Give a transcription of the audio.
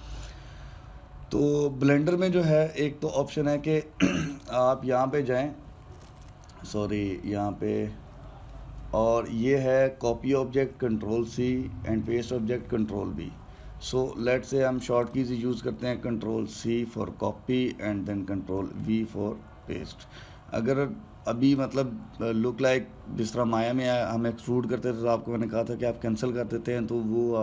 तो ब्लेंडर में जो है एक तो ऑप्शन है कि आप यहाँ पे जाएं, यहाँ पे, और ये है copy object control C and paste object control V। So let's say हम शॉर्ट कीज यूज़ करते हैं, control C for copy and then control V for paste. अगर अभी मतलब लुक लाइक जिस तरह माया में हम एक्सट्रूड करते थे तो आपको मैंने कहा था कि आप कैंसिल कर देते हैं, तो वो